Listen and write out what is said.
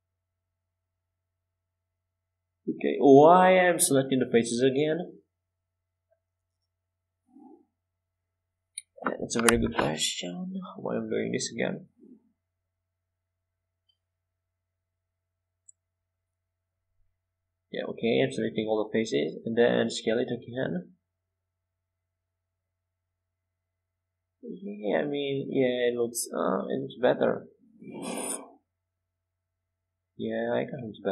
Okay, why I'm selecting the faces again? That's a very good question. Why I'm doing this again? Yeah, okay, I'm selecting all the faces and then scale it again. Yeah, I mean, yeah, it looks better. Yeah, I think it's better.